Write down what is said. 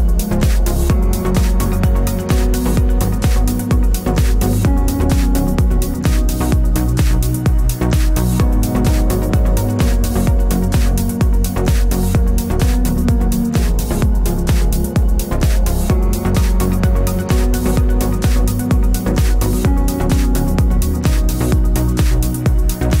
(no speech)